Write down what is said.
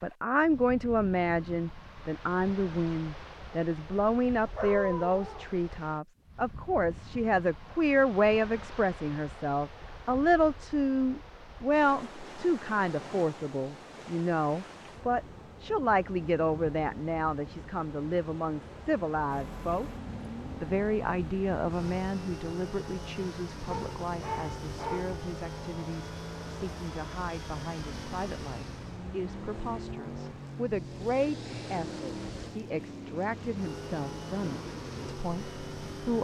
But I'm going to imagine that I'm the wind that is blowing up there in those treetops. Of course, she has a queer way of expressing herself, a little too kind of forcible, you know, but she'll likely get over that now that she's come to live among civilized folk. The very idea of a man who deliberately chooses public life as the sphere of his activities, seeking to hide behind his private life, is preposterous. With a great effort, he extracted himself from it. Point. Who